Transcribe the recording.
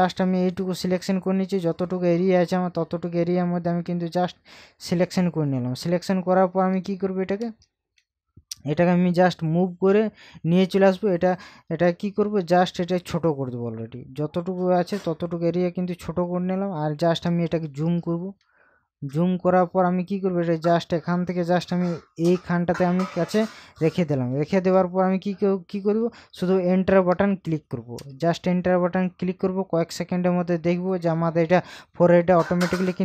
Just আমি এইটুকু selection করে নিচ্ছি, যতটুকু এরিয়া আছে আমার ততটুকু এরিয়ার মধ্যে আমি কিন্তু জাস্ট সিলেকশন করে নিলাম। সিলেকশন করার পর আমি কি করব, এটাকে আমি জাস্ট মুভ করে নিয়ে চলে আসবো। এটা কি করব, জাস্ট এটা ছোট করে দেবো। অলরেডি যতটুকু আছে ততটুকু এরিয়া কিন্তু ছোট করে নিলাম। আর জাস্ট আমি এটাকে জুম করব। জুম করার পর আমি কি করব, এটা জাস্ট এখান থেকে জাস্ট আমি এইখানটাতে আমি কাছে রেখে দিলাম। রেখে দেওয়ার পর আমি কি করব, শুধু এন্টার বাটন ক্লিক করব। জাস্ট এন্টার বাটন ক্লিক করব। কয়েক সেকেন্ডের মধ্যে দেখব যে আমাদের এটা ফরওয়ার্ডে অটোমেটিক্যালি